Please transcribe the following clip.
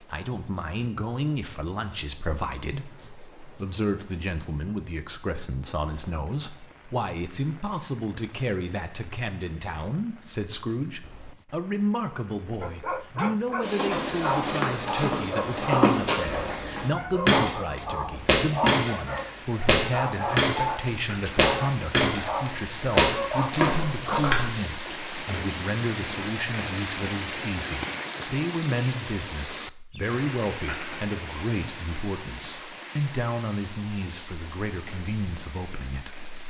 I don't mind going if a lunch is provided, observed the gentleman with the excrescence on his nose. Why, it's impossible to carry that to Camden Town, said Scrooge. A remarkable boy. Do you know whether they sold the prize turkey that was hanging up there? Not the little prize turkey, the big one, for he had an expectation that the conduct of his future self would give him the clue he missed, and would render the solution of these riddles easy. They were men of business, very wealthy, and of great importance. Bent down on his knees for the greater convenience of opening it.